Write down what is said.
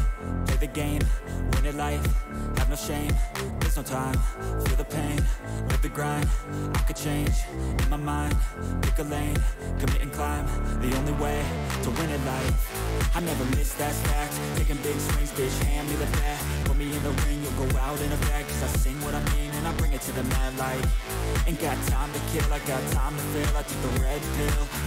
Play the game, win it life, have no shame. There's no time, feel the pain, live the grind. I could change, in my mind, pick a lane, commit and climb. The only way to win it life. I never miss, that's fact. Taking big swings, bitch, hand me the bat. Put me in the ring, you'll go out in a bag. Cause I sing what I mean and I bring it to the mad light. Ain't got time to kill, I got time to feel. I took the red pill.